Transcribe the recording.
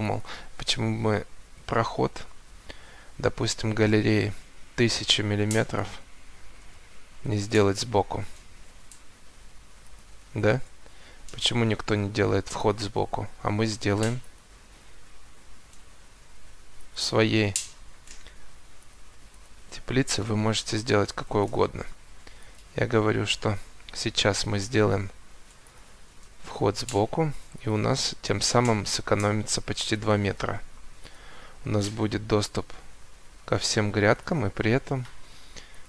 почему мы проход, допустим, галереи 1000 миллиметров не сделать сбоку? Да? Почему никто не делает вход сбоку? А мы сделаем в своей теплице. Вы можете сделать какой угодно. Я говорю, что сейчас мы сделаем вход сбоку, и у нас тем самым сэкономится почти 2 метра. У нас будет доступ ко всем грядкам, и при этом